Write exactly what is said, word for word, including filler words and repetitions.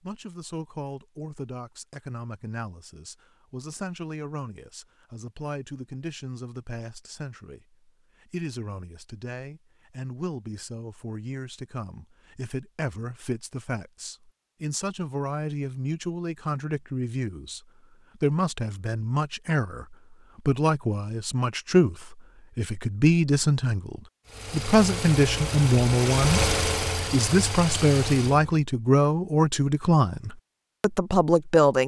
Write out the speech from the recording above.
Much of the so-called orthodox economic analysis was essentially erroneous as applied to the conditions of the past century. It is erroneous today and will be so for years to come, if it ever fits the facts. In such a variety of mutually contradictory views, there must have been much error, but likewise much truth, if it could be disentangled. The present condition a normal one? Is this prosperity likely to grow or to decline? With the public building.